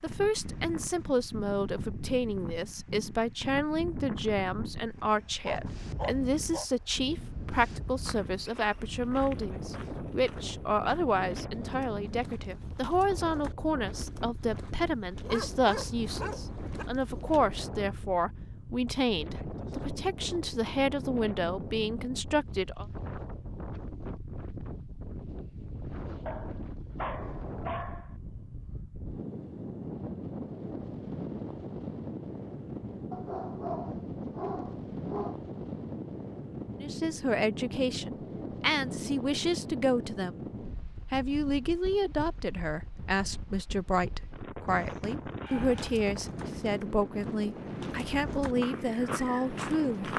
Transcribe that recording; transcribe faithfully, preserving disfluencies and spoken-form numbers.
The first and simplest mode of obtaining this is by channeling the jams and archhead, and this is the chief practical service of aperture moldings, which are otherwise entirely decorative. The horizontal cornice of the pediment is thus useless, and of course, therefore, retained, the protection to the head of the window being constructed on her education, and he wishes to go to them. Have you legally adopted her? Asked Mister Bright, quietly. Through her tears, said brokenly, I can't believe that it's all true.